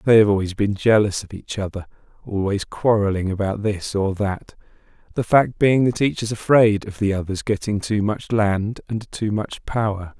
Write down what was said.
They have always been jealous of each other, always quarrelling about this or that. The fact being that each is afraid of the others getting too much land and too much power.